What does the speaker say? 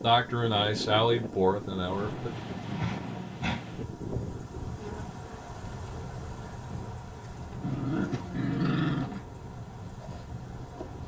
Doctor and I sallied forth in our